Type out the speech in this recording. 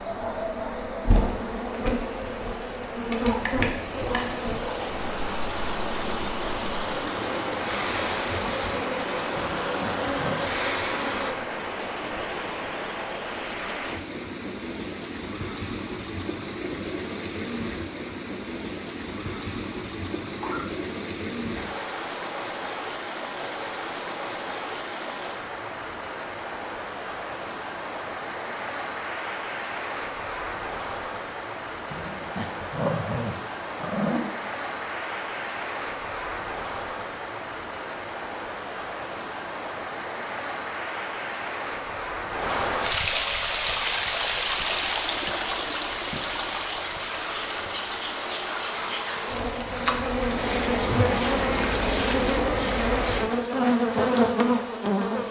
(no speech)